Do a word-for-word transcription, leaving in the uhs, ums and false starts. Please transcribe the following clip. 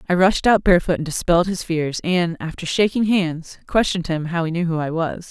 I rushed out barefoot and dispelled his fears and, after shaking hands, questioned him how he knew who I was.